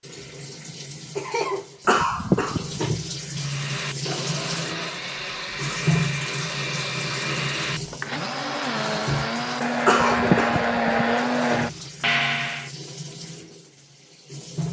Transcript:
(no speech)